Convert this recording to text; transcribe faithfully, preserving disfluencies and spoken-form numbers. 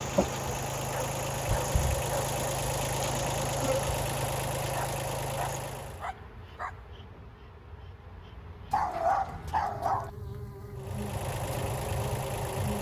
(no speech)